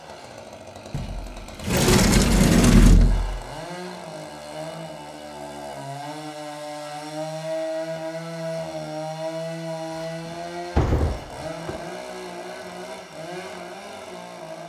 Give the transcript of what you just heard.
(no speech)